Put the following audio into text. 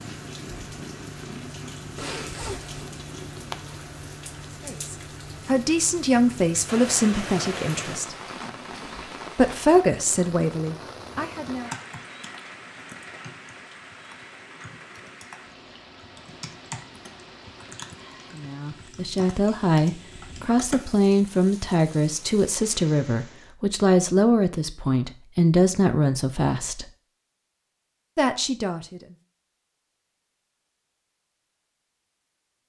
Her decent young face full of sympathetic interest. "But Fergus," said Waverley, "I had no..." Now, the Shath el-Hai crossed the plain from the Tigris to its sister river, which lies lower at this point and does not run so fast. That she darted.